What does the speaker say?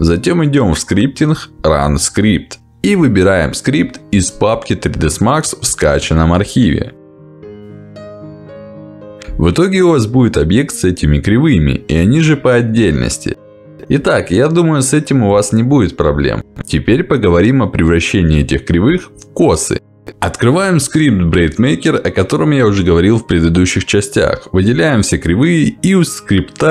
Затем идем в скриптинг, Run Script. И выбираем скрипт из папки 3ds Max в скачанном архиве. В итоге у вас будет объект с этими кривыми, и они же по отдельности. Итак, я думаю, с этим у вас не будет проблем. Теперь поговорим о превращении этих кривых в косы. Открываем скрипт BraidMaker, о котором я уже говорил в предыдущих частях. Выделяем все кривые и у скрипта